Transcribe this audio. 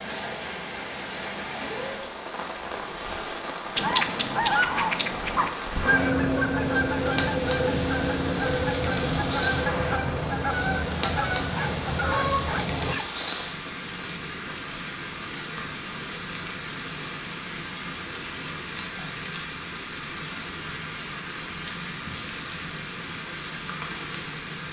(no speech)